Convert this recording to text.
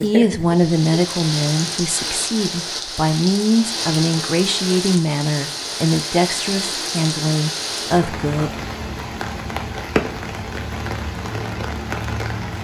He is one of the medical men who succeed by means of an ingratiating manner in the dexterous handling of good